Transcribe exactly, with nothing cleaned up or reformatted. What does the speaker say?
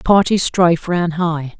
Party strife ran high.